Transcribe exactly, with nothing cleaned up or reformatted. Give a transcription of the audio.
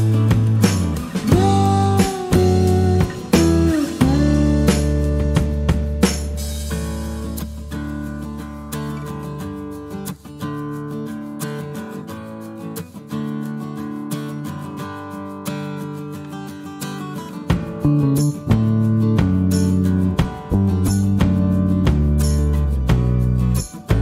(no speech)